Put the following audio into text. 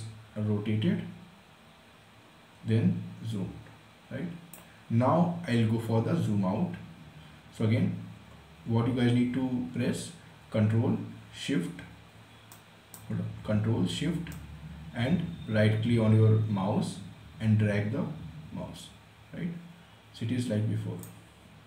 rotated, then zoomed, right? Now I'll go for the zoom out. So again, what you guys need to press Control Shift and right click on your mouse and drag the mouse, right? So it is like before.